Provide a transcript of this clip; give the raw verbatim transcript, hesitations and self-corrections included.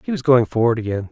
He was going forward again.